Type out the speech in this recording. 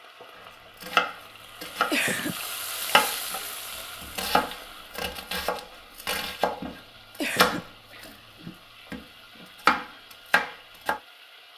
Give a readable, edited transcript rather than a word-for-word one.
(no speech)